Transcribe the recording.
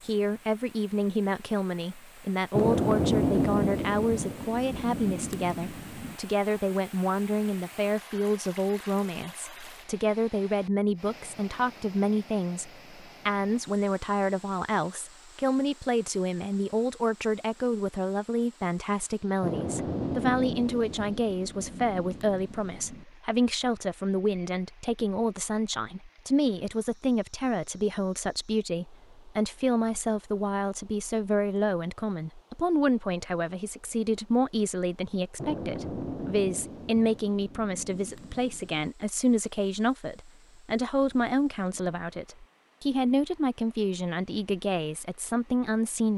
Here, every evening he met Kilmeny. In that old orchard they garnered hours of quiet happiness together. Together they went wandering in the fair fields of old romance. Together they read many books and talked of many things. And, when they were tired of all else, Kilmeny played to him, and the old orchard echoed with her lovely, fantastic melodies. The valley into which I gazed was fair with early promise, having shelter from the wind and taking all the sunshine. To me it was a thing of terror to behold such beauty, and feel myself the while to be so very low and common. Upon one point, however, he succeeded more easily than he expected, viz., in making me promise to visit the place again as soon as occasion offered, and to hold my own counsel about it. He had noted my confusion and eager gaze at something unseen